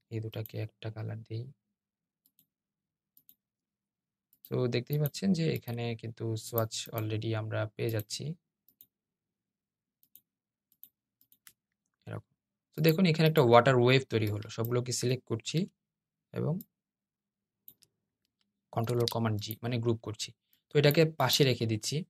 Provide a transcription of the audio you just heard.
এই দুটাকে একটা কালার দিই। তো দেখতেই পাচ্ছেন যে এখানে কিন্তু সোয়াচ অলরেডি আমরা পেয়ে যাচ্ছি এরকম। তো দেখুন এখানে একটা ওয়াটার ওয়েভ তৈরি হলো। সবগুলোকে সিলেক্ট করছি এবং কন্ট্রোল কমান্ড জি মানে গ্রুপ করছি। তো এটাকে পাশে রেখে দিচ্ছি।